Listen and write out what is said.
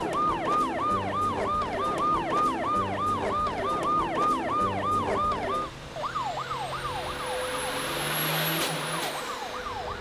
(no speech)